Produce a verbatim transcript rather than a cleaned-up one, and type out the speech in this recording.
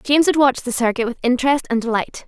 James would watch the circuit with interest and delight.